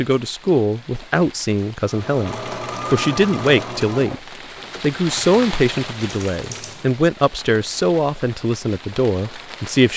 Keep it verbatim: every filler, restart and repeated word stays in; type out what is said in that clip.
to go to school without seeing Cousin Helen, for she didn't wake till late. They grew so impatient of the delay, and went upstairs so often to listen at the door, and see if